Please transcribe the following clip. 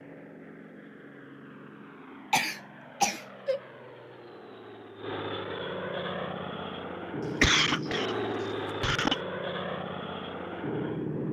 (no speech)